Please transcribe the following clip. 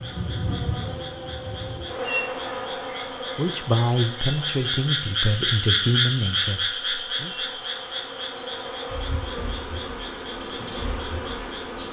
which by penetrating deeper into human nature